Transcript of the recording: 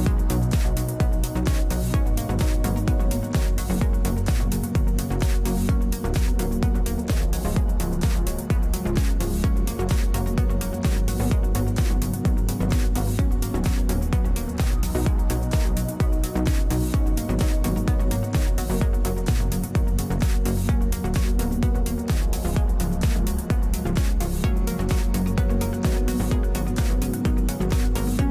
(no speech)